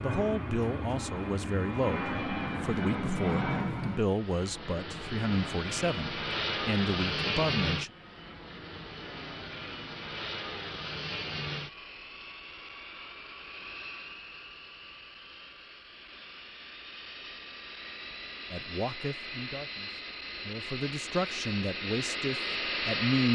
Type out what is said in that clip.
The Hull bill also was very low. For the week before, the bill was but $347, and the week above mentioned. That walketh in darkness, nor for the destruction that wasteth at noon.